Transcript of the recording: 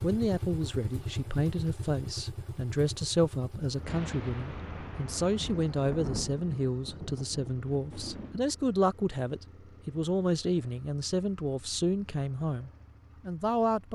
When the apple was ready, she painted her face and dressed herself up as a countrywoman, and so she went over the 7 hills to the 7 dwarfs. And as good luck would have it, it was almost evening, and the 7 dwarfs soon came home. "And thou art